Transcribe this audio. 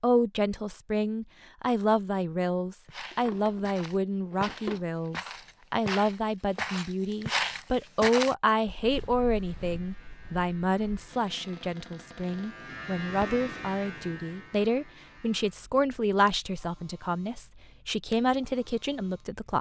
O gentle spring, I love thy rills, I love thy wooden rocky rills. I love thy buds and beauty, but oh, I hate o'er anything thy mud and slush, O gentle spring, when rubbers are a duty. Later, when she had scornfully lashed herself into calmness, she came out into the kitchen and looked at the clock.